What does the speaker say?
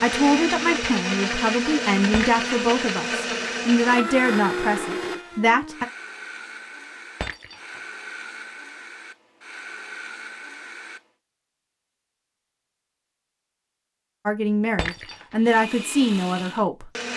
I told her that my plan would probably end in death for both of us, and that I dared not press it. Are getting married, and that I could see no other hope.